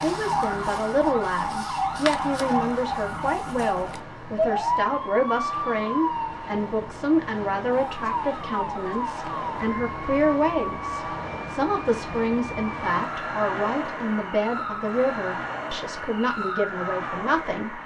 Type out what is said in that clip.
He was then but a little lad, yet he remembers her quite well, with her stout, robust frame, and buxom and rather attractive countenance, and her queer ways. Some of the springs, in fact, are right in the bed of the river. She could not be given away for nothing.